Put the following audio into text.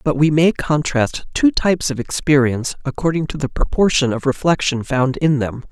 but we may contrast two types of experience according to the proportion of reflection found in them.